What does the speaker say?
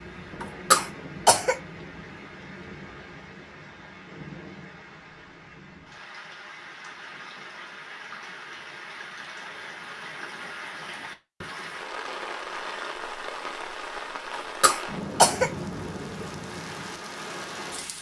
(no speech)